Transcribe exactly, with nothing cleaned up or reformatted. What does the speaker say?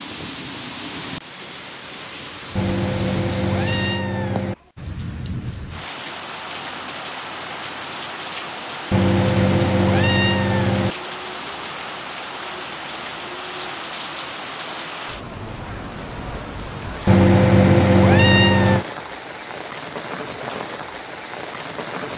(no speech)